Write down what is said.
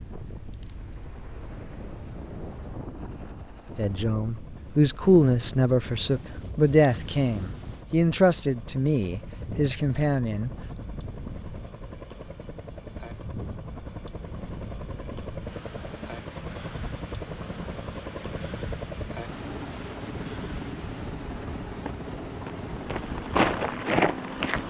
said Joan, whose coolness never forsook. But death came. He entrusted to me, his companion,